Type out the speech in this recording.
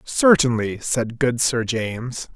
"Certainly," said good Sir James.